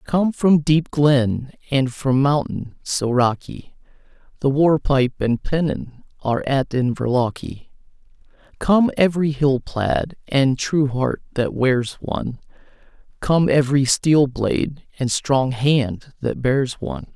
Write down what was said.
come from deep glen and from mountain so rocky. The warpipe and pennon are at Inverlochie. Come every hill plaid and true heart that wears one. Come every steel blade and strong hand that bears one.